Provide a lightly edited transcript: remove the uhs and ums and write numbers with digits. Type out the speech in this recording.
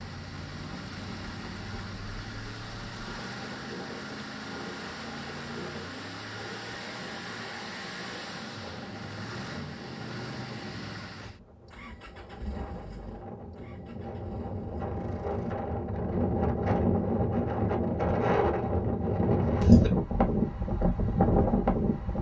(no speech)